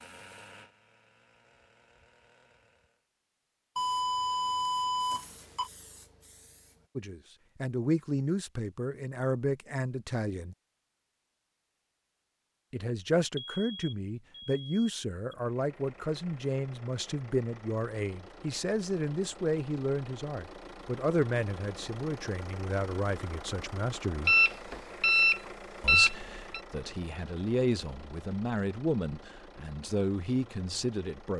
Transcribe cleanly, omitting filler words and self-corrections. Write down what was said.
And a weekly newspaper in Arabic and Italian. It has just occurred to me that you, sir, are like what Cousin James must have been at your age. He says that in this way he learned his art, but other men have had similar training without arriving at such mastery. That he had a liaison with a married woman, and though he considered it broken,